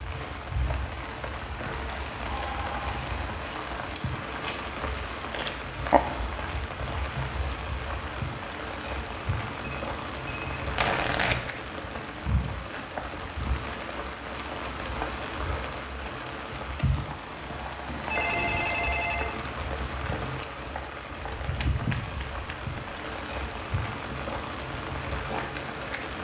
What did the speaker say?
(no speech)